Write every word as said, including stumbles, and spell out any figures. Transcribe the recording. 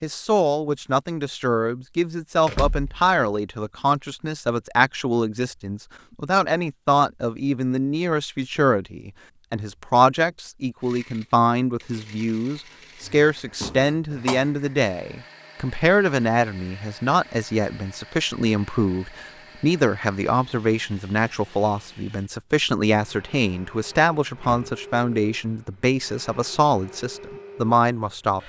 His soul, which nothing disturbs, gives itself up entirely to the consciousness of its actual existence, without any thought of even the nearest futurity, and his projects, equally confined with his views, scarce extend to the end of the day. Comparative anatomy has not as yet been sufficiently improved, neither have the observations of natural philosophy been sufficiently ascertained to establish upon such foundations the basis of a solid system. The mind must stop